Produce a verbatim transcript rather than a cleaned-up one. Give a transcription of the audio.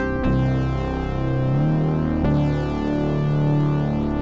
(no speech)